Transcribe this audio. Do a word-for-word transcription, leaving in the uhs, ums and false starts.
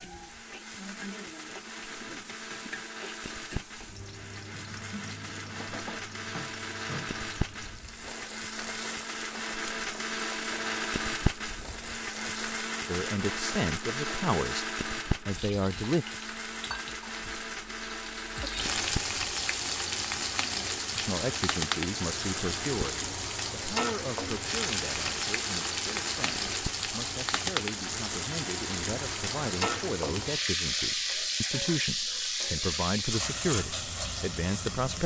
And extent of the towers as they are delivered. Additional exigencies must be procured. The power of procuring that article in its full extent must necessarily be comprehended in that of providing for those exigencies. Institution can provide for the security, advance the prosperity,